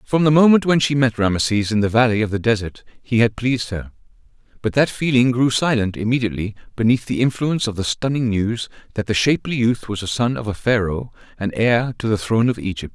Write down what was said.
From the moment when she met Ramesses in the valley of the desert, he had pleased her. But that feeling grew silent immediately beneath the influence of the stunning news that the shapely youth was a son of a pharaoh and heir to the throne of Egypt.